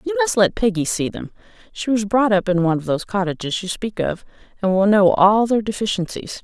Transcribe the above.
You must let Peggy see them. She was brought up in one of those cottages you speak of, and will know all their deficiencies.